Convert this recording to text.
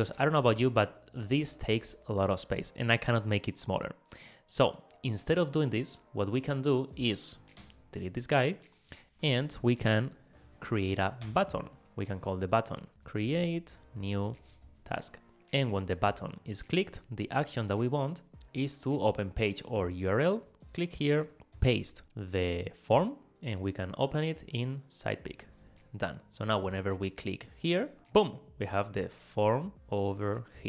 Because I don't know about you, but this takes a lot of space and I cannot make it smaller. So instead of doing this, what we can do is delete this guy and we can create a button. We can call the button create new task. And when the button is clicked, the action that we want is to open page or URL. Click here, paste the form, and we can open it in SitePick. Done. So now whenever we click here, boom, we have the form over here.